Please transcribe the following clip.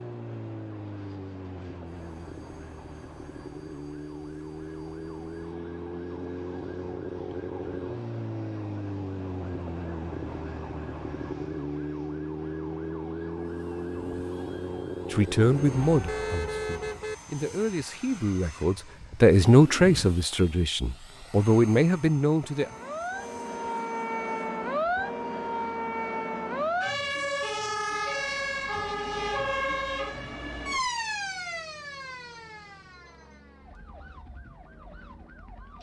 Returned with mud on his feet. In the earliest Hebrew records, there is no trace of this tradition, although it may have been known to the